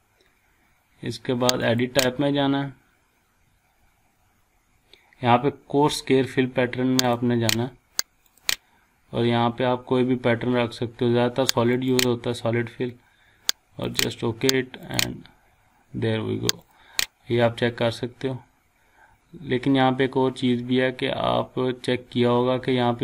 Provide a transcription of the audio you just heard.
इसके बाद edit type में जाना है, यहाँ पे कोर्स स्केल फिल पैटर्न में आपने जाना है और यहाँ पे आप कोई भी पैटर्न रख सकते हो, ज़्यादातर सॉलिड यूज होता है, सॉलिड फिल, और just okay it and there we go. ये आप चेक कर सकते हो। लेकिन यहाँ पे एक और चीज़ भी है कि आप चेक किया होगा कि यहाँ पे